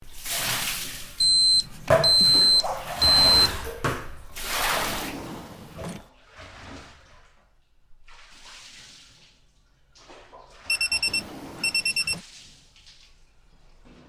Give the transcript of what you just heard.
(no speech)